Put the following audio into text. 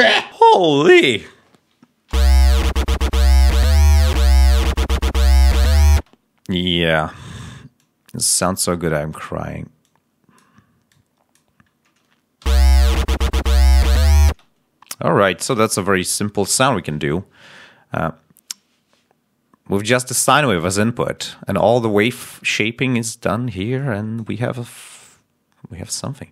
Holy! Yeah. This sounds so good, I'm crying. Alright, so that's a very simple sound we can do. With just a sine wave as input. And all the wave shaping is done here, and we have something.